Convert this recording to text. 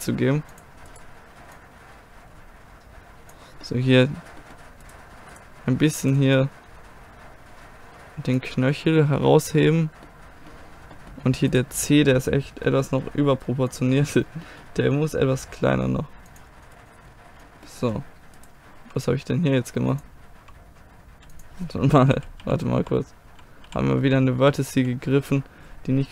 zu geben. So, hier ein bisschen hier den Knöchel herausheben. Und hier der C, der ist echt etwas noch überproportioniert. Der muss etwas kleiner noch. So. Was habe ich denn hier jetzt gemacht? Warte mal kurz. Haben wir wieder eine Vertice gegriffen, die nicht